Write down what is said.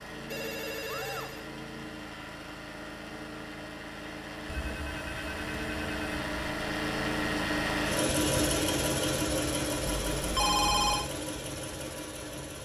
(no speech)